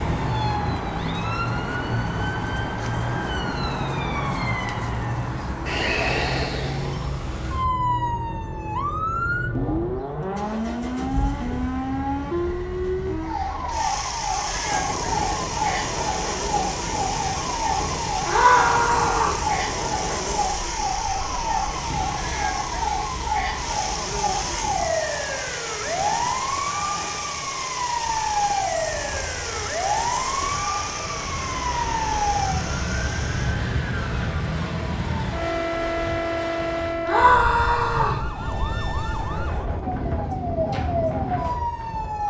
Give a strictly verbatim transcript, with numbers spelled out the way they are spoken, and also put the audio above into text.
(no speech)